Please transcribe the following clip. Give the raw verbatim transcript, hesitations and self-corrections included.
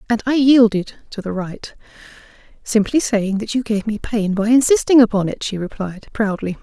and I yielded to the right. "Simply saying that you gave me pain by insisting upon it," she replied proudly.